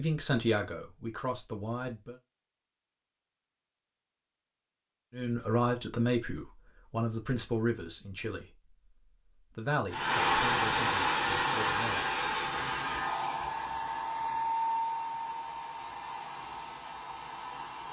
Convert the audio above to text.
Leaving Santiago, we crossed the wide and arrived at the Maipú, one of the principal rivers in Chile. The valley